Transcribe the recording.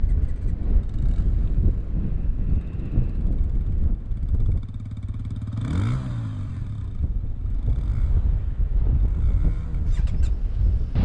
(no speech)